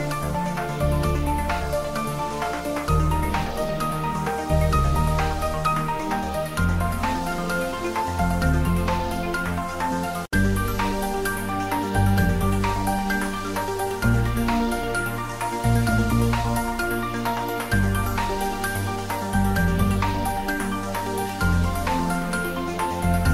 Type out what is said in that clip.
(no speech)